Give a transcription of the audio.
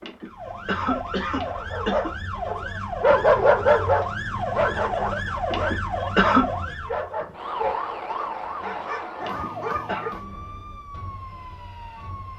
(no speech)